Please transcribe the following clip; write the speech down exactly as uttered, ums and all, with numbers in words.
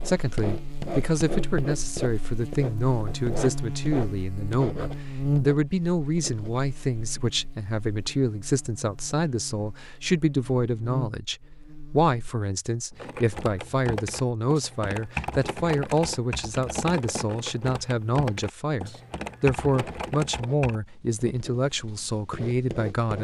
Secondly, because if it were necessary for the thing known to exist materially in the knower, there would be no reason why things which have a material existence outside the soul should be devoid of knowledge. Why, for instance, if by fire the soul knows fire, that fire also which is outside the soul should not have knowledge of fire? Therefore, much more is the intellectual soul created by God